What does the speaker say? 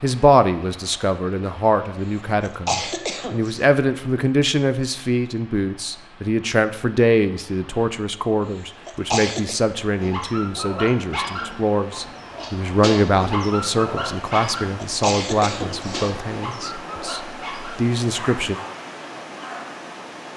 His body was discovered in the heart of the new catacomb, and it was evident from the condition of his feet and boots that he had tramped for days through the tortuous corridors which make these subterranean tombs so dangerous to explorers. He was running about in little circles and clasping at the solid blackness with both hands. These inscriptions